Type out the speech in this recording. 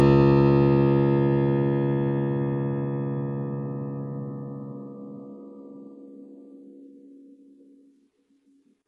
(no speech)